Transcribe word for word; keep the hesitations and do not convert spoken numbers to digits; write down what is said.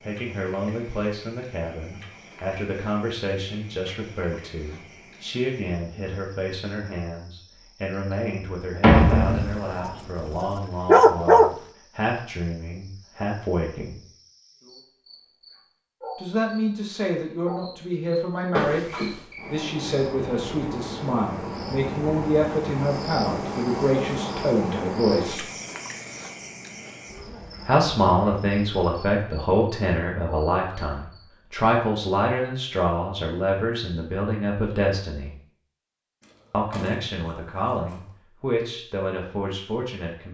Taking her lonely place in the cabin, after the conversation just referred to, she again hid her face in her hands and remained with her head bowed in her lap for a long, long moment, half dreaming, half waking. "Does that mean to say that you're not to be here for my marriage?" This she said with her sweetest smile, making all the effort in her power to give a gracious tone to her voice. How small of things will affect the whole tenor of a lifetime. Trifles lighter than straws are levers in the building up of destiny. All connection with a calling, which, though it affords fortunate